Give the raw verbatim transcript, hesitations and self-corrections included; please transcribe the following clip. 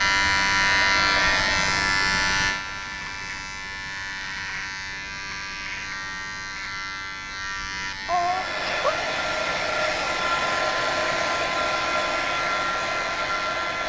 (no speech)